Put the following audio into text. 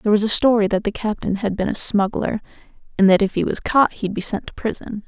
There was a story that the captain had been a smuggler, and that if he was caught, he'd be sent to prison.